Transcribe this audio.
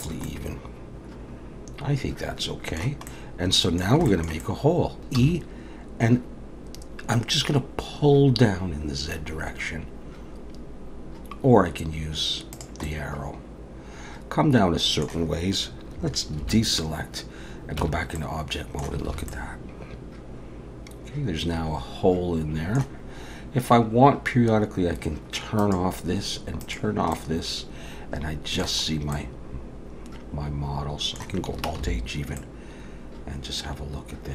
roughly even. I think that's okay. And so now we're going to make a hole. E, and I'm just going to pull down in the Z direction. Or I can use the arrow. Come down a certain ways. Let's deselect and go back into object mode and look at that. Okay, there's now a hole in there. If I want, periodically I can turn off this and turn off this, and I just see my model. So I can go Alt-H even and just have a look at this.